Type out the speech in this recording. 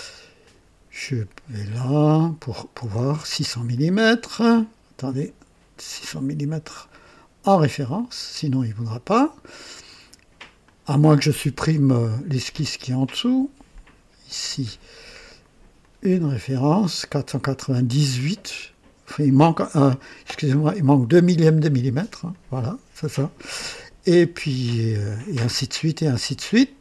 Je vais là pour voir 600 mm. Attendez, 600 mm en référence, sinon il ne voudra pas. À moins que je supprime l'esquisse qui est en dessous. Ici, une référence, 498. Enfin, il manque, excusez-moi, il manque 2 millièmes de millimètre. Voilà, c'est ça. Et puis, et ainsi de suite, et ainsi de suite.